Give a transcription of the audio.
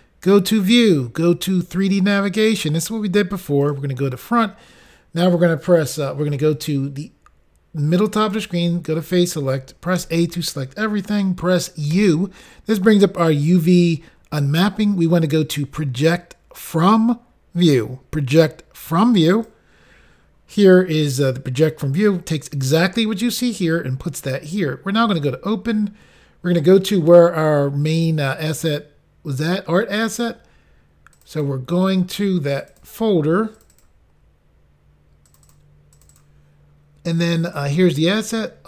Go to View, go to 3D Navigation. This is what we did before. We're going to go to Front. Now we're going to press, we're going to go to the middle top of the screen, go to Face Select, press A to select everything, press U. This brings up our UV unmapping. We want to go to Project from View. Project from View. Here is the Project from View. It takes exactly what you see here and puts that here. We're now going to go to Open. We're going to go to where our main asset was at, art asset. So we're going to that folder. And then here's the asset.